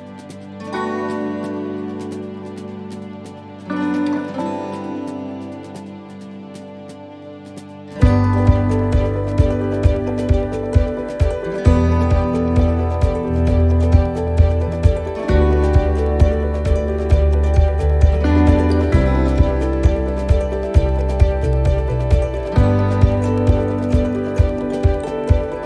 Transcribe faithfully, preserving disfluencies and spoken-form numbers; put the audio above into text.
(no speech)